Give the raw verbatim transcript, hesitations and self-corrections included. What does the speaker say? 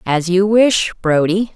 As you wish, Brody.